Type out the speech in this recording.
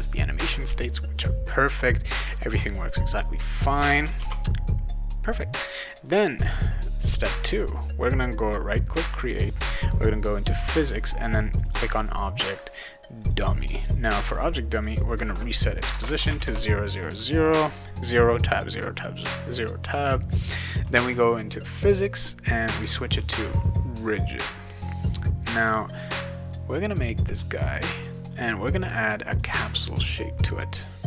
the animation states, which are perfect. Everything works exactly fine. Perfect. Then step 2, we're gonna go right click create, we're gonna go into physics and then click on object dummy. Now for object dummy, we're gonna reset its position to 0, 0, 0, 0 tab, 0 tab, 0 tab. Then we go into physics and we switch it to rigid. Now we're gonna make this guy and we're gonna add a capsule shape to it.